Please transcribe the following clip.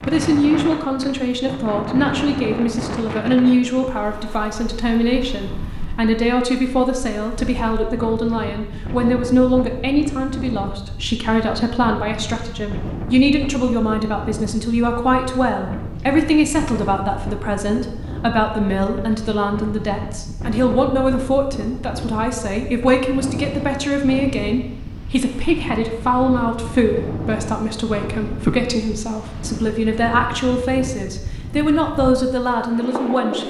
But this unusual concentration of thought naturally gave Mrs. Tulliver an unusual power of device and determination, and a day or two before the sale, to be held at the Golden Lion, when there was no longer any time to be lost, she carried out her plan by a stratagem. You needn't trouble your mind about business until you are quite well. Everything is settled about that for the present, about the mill and the land and the debts. And he'll want no other fortune, that's what I say, if Wakem was to get the better of me again. He's a pig-headed, foul-mouthed fool, burst out Mr. Wakem, forgetting himself. It's oblivion of their actual faces. They were not those of the lad and the little wench